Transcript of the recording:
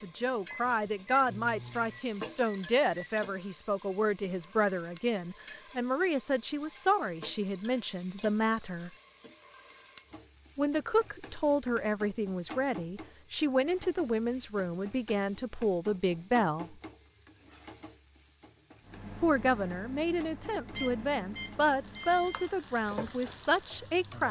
Joe cried that God might strike him stone dead if ever he spoke a word to his brother again, and Maria said she was sorry she had mentioned the matter. When the cook told her everything was ready, she went into the women's room and began to pull the big bell. Poor Governor made an attempt to advance, but fell to the ground with such a crash